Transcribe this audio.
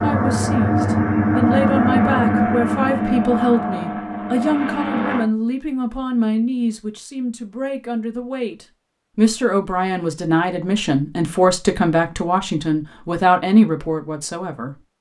I was seized and laid on my back, where 5 people held me, a young colored woman leaping upon my knees which seemed to break under the weight. Mr. O'Brien was denied admission and forced to come back to Washington without any report whatsoever.